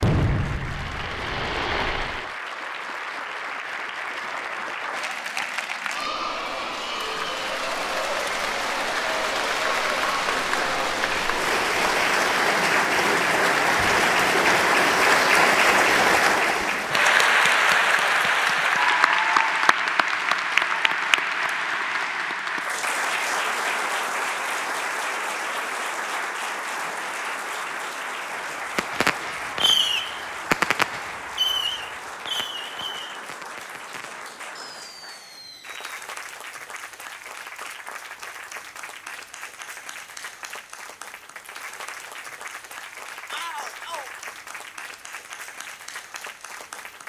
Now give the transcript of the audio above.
(no speech)